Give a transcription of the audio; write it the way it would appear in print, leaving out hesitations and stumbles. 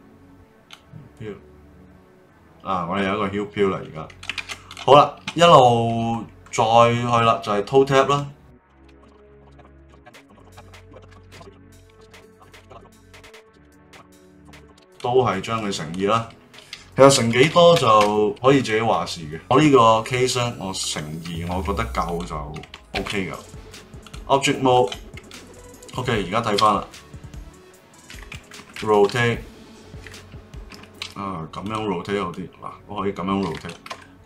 飄啊！我哋有一個 Hill 飄啦，而家好啦，一路再去啦，就係 Toe Tap 啦。都係將佢乘2啦。其實乘幾多就可以自己話事嘅。我呢個 case 咧，我乘2，我覺得夠就 OK 㗎。Object Mode OK， 而家睇翻啦 ，Rotate 啊，咁樣 rotate 好啲嗱，我可以咁樣 rotate。